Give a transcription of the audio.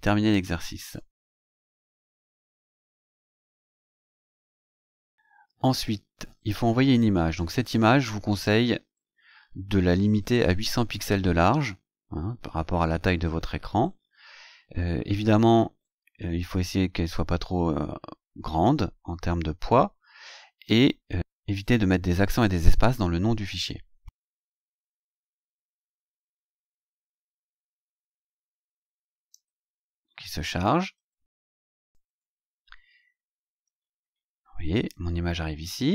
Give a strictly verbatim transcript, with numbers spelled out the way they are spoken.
terminer l'exercice. Ensuite, il faut envoyer une image. Donc cette image, je vous conseille de la limiter à huit cents pixels de large, hein, par rapport à la taille de votre écran. Euh, évidemment, euh, il faut essayer qu'elle soit pas trop euh, grande en termes de poids, et euh, éviter de mettre des accents et des espaces dans le nom du fichier. Qui se charge. Vous voyez, mon image arrive ici.